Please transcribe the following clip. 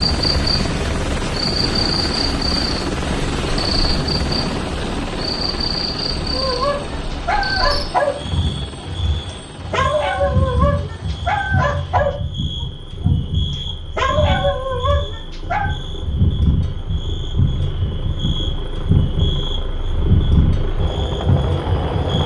(no speech)